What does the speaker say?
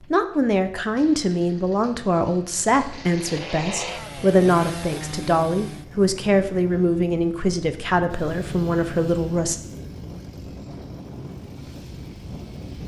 "Not when they are kind to me and belong to our old set," answered Bess, with a nod of thanks to Dolly, who was carefully removing an inquisitive caterpillar from one of her little